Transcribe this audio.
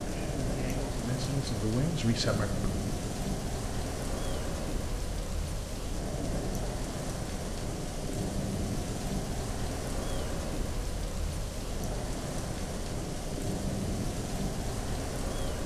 Incidence of the wings, reset my...